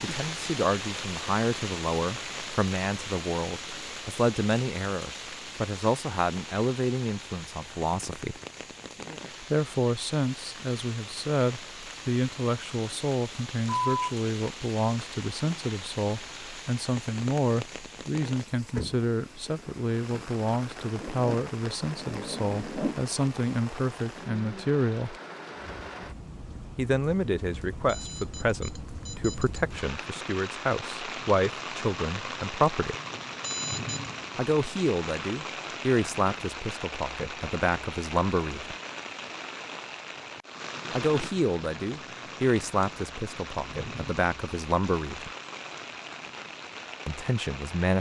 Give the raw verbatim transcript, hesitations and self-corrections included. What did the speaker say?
The tendency to argue from the higher to the lower, from man to the world, has led to many errors, but has also had an elevating influence on philosophy. Therefore, since, as we have said, the intellectual soul contains virtually what belongs to the sensitive soul, and something more, reason can consider separately what belongs to the power of the sensitive soul as something imperfect and material. He then limited his request for the present to a protection for Stuart's house, wife, children, and property. I go healed, I do. Here he slapped his pistol pocket at the back of his lumber region. I go healed, I do. Here he slapped his pistol pocket at the back of his lumber region. Intention was manifest.